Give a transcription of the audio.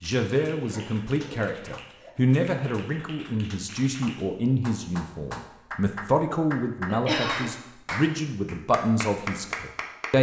Javert was a complete character who never had a wrinkle in his duty or in his uniform, methodical with malefactors, rigid with the buttons of his coat.